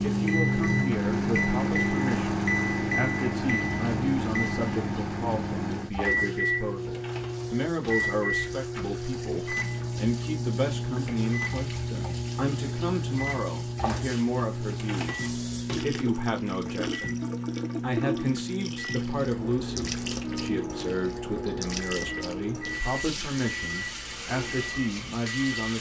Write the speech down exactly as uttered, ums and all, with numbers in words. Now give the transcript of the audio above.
If you will come here, with Papa's permission, after tea, my views on the subject of Carlton will be at your disposal. The Marrables are respectable people, and keep the best company in Clifton. I'm to come tomorrow and hear more of her views, if you have no objection. I have conceived the part of Lucy, she observed with the demurest gravity. Papa's permission, after tea, my views on the